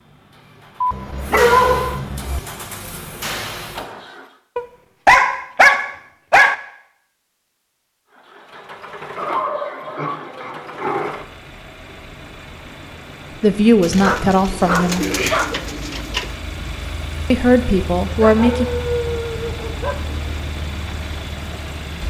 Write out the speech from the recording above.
The view was not cut off from him. He heard people who are making